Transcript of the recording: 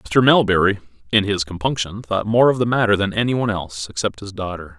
Mr. Melbury, in his compunction, thought more of the matter than anyone else except his daughter.